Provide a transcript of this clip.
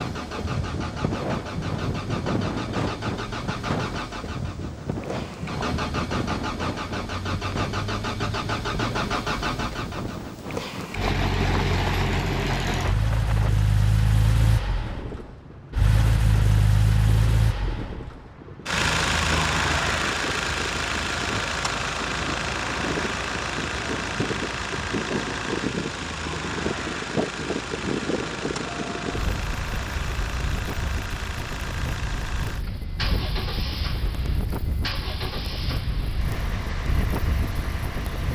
(no speech)